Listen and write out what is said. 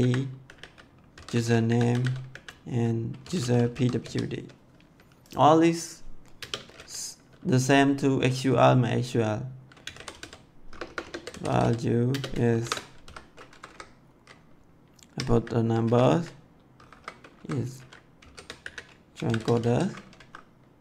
username, and user pwd. All is the same to SQL MySQL. Value is, I put the number is join coder,